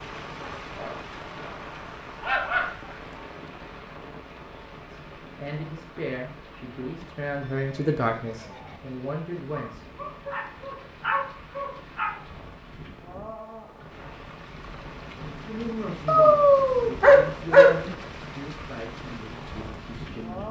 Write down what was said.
And in despair, she gazed around her into the darkness and wondered whence she replied tenderly, "It is strange